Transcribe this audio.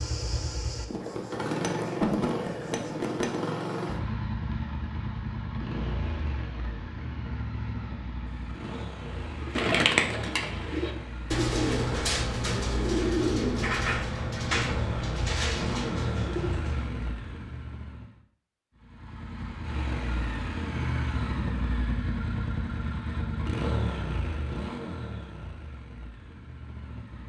(no speech)